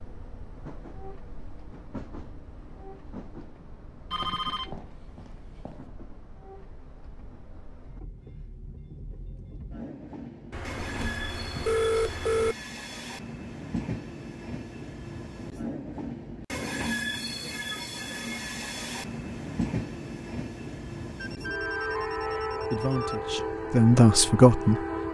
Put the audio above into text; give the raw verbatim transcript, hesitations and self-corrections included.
Advantage, then thus forgotten.